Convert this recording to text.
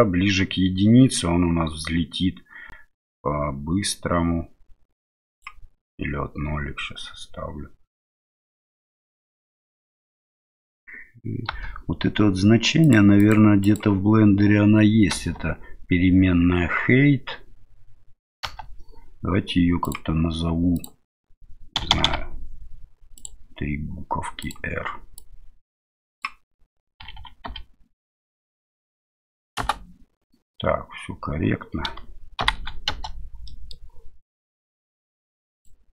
Ближе к единице он у нас взлетит по-быстрому. Или вот нолик сейчас оставлю. Вот это вот значение, наверное, где-то в блендере она есть. Это переменная height. Давайте ее как-то назову. Не знаю. 3 буковки R. Так, все корректно.